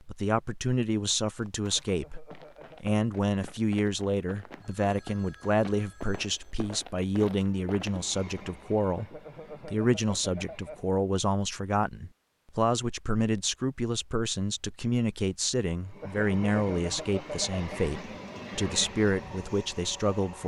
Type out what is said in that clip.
but the opportunity was suffered to escape. And when, a few years later, the Vatican would gladly have purchased peace by yielding the original subject of quarrel, the original subject of quarrel was almost forgotten. Laws which permitted scrupulous persons to communicate sitting very narrowly escaped the same fate, to the spirit with which they struggled for